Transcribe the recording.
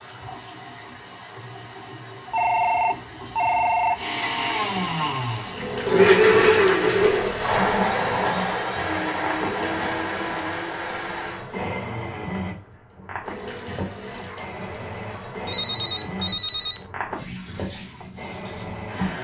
(no speech)